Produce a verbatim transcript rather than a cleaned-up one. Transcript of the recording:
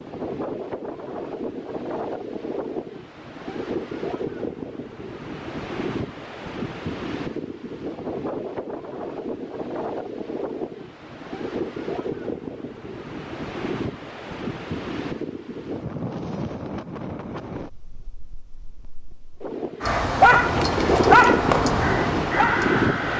(no speech)